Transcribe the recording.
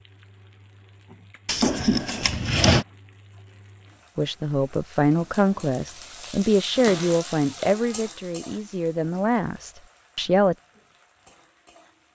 Wish the hope of final conquest, and be assured you will find every victory easier than the last. Yell